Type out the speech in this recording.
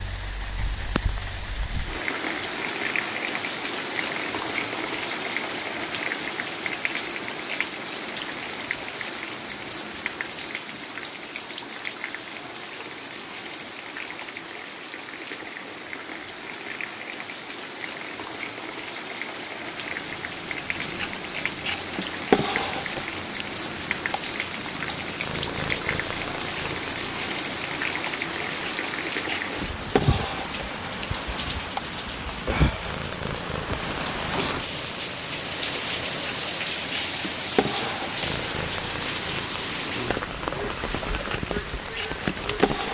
(no speech)